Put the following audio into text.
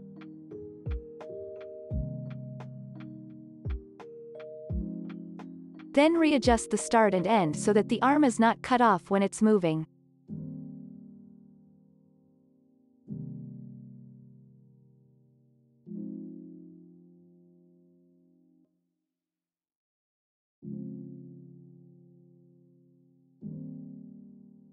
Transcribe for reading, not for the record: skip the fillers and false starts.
Then readjust the start and end so that the arm is not cut off when it's moving.